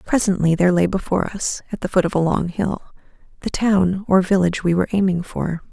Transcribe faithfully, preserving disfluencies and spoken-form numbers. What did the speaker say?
Presently there lay before us, at the foot of a long hill, the town or village we were aiming for.